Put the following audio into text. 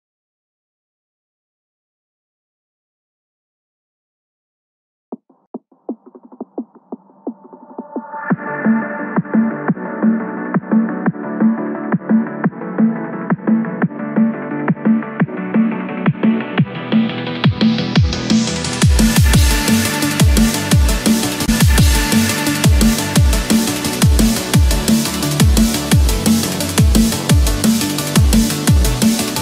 (no speech)